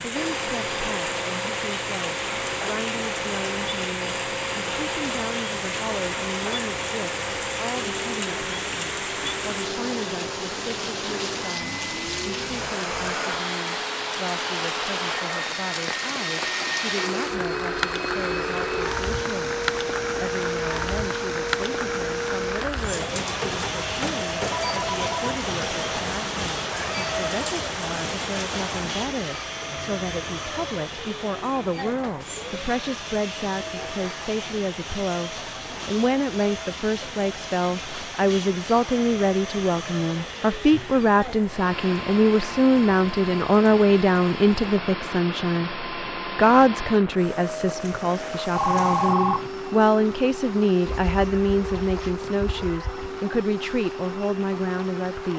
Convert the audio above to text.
The wind swept past and hissed and fell, grinding its way into me, and pushing down into the hollows in enormous drifts all the heavier passes, while the finer dust was sifted through the sky, increasing against the wind, while she was present for her father's eyes he did not know how to declare his alteration of mood. Every now and then she would say to him some little word indicating her feeling of the absurdity of this sad thing. "It's the repertoire if there is nothing better, so that it be published before all the world." The precious bread sack was placed safely as a pillow, and when at length the first flakes fell, I was exultingly ready to welcome them. Our feet were wrapped in sacking, and we were soon mounted and on our way down into the thick sunshine. God's country, as Sisson calls the Chaparral Zone. Well, in case of need, I had the means of making snowshoes, and could retreat or hold my ground as I pleased.